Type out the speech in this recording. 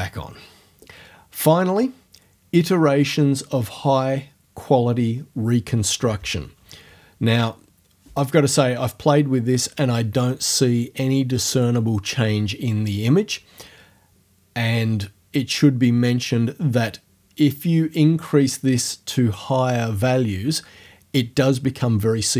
back on. Finally, iterations of high quality reconstruction. Now, I've got to say I've played with this and I don't see any discernible change in the image. And it should be mentioned that if you increase this to higher values, it does become very